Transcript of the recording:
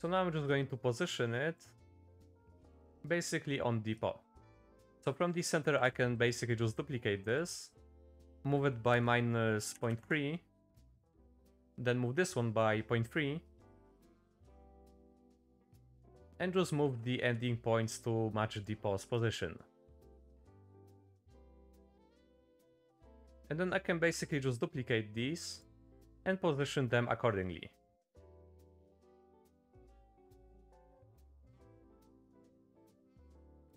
So now I'm just going to position it basically on depot. So from the center I can basically just duplicate this, move it by minus 0.3, then move this one by 0.3, and just move the ending points to match depot's position. And then I can basically just duplicate these and position them accordingly.